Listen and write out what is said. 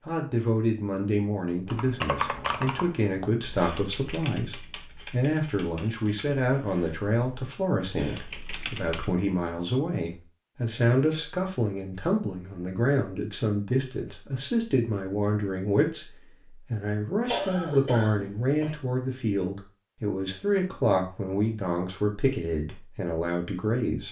Pod devoted Monday morning to business and took in a good stock of supplies. And after lunch we set out on the trail to Florissant, about 20 miles away. A sound of scuffling and tumbling on the ground at some distance assisted my wandering wits, and I rushed out of the barn and ran toward the field. It was 3 o'clock when we donks were picketed and allowed to graze.